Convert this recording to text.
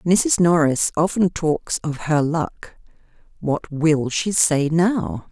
Mrs. Norris often talks of her luck. What will she say now?